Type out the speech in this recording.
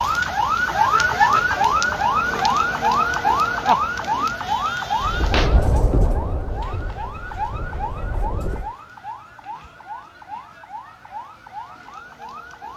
(no speech)